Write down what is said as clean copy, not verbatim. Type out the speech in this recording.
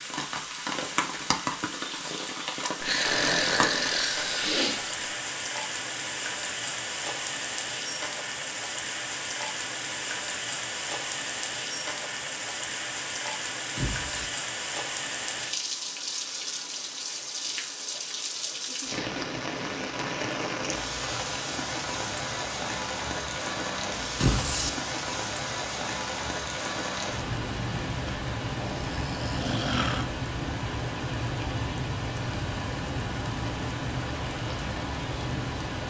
(no speech)